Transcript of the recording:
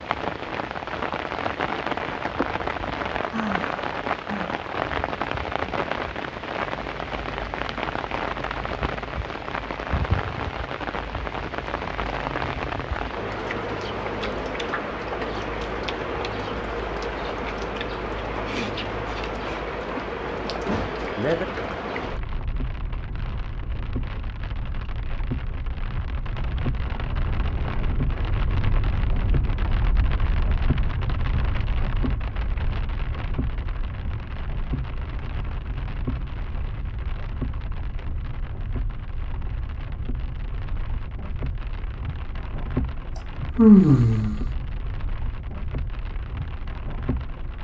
(no speech)